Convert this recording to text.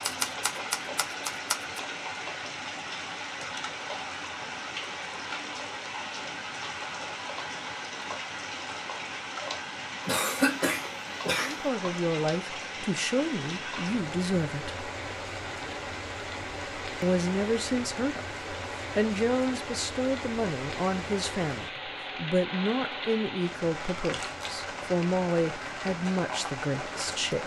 Part of your life to show me you deserve it. Was never since heard of, and Jones bestowed the money on his family, but not in equal proportions, for Molly had much the greatest share.